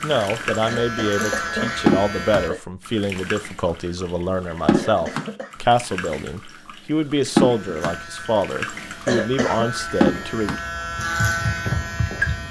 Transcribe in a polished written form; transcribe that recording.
No, but I may be able to teach it all the better from feeling the difficulties of a learner myself. Castle building. He would be a soldier like his father. He would leave Arnstead to